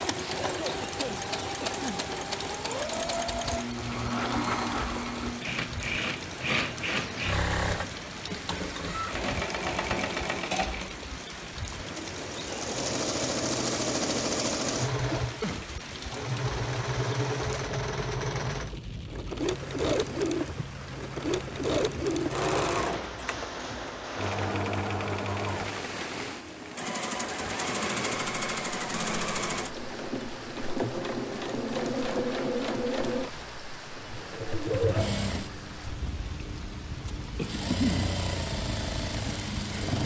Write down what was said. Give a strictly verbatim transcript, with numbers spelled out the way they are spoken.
(no speech)